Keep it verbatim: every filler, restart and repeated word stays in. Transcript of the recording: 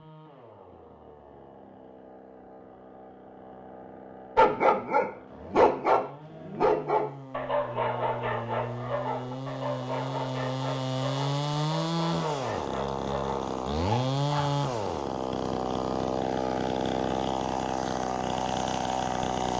(no speech)